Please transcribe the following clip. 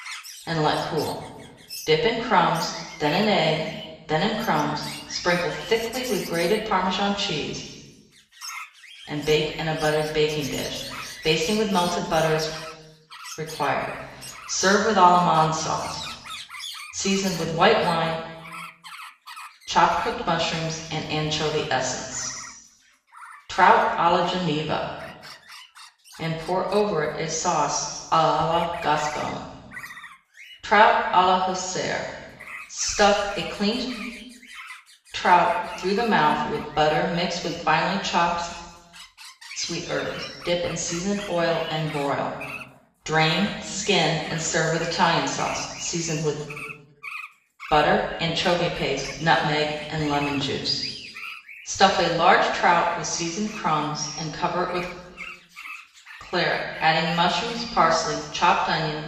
and let cool. Dip in crumbs, then in egg, then in crumbs, sprinkle thickly with grated Parmesan cheese, and bake in a buttered baking dish. Basting with melted butter is required. Serve with Allemande sauce, seasoned with white wine, chopped cooked mushrooms, and anchovy essence. Trout à la Geneva, and pour over it a sauce à la Gascon. Trout à la Hussare. Stuff a cleaned trout through the mouth with butter mixed with finely chopped sweet herbs. Dip in seasoned oil and broil. Drain, skin, and serve with Italian sauce, seasoned with butter, anchovy paste, nutmeg, and lemon juice. Stuff a large trout with seasoned crumbs and cover it with claret, adding mushrooms, parsley, chopped onion,